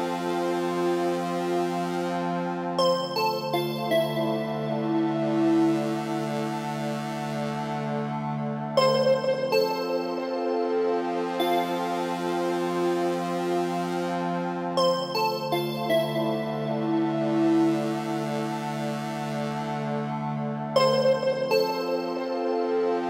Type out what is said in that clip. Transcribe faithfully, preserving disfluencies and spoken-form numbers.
(no speech)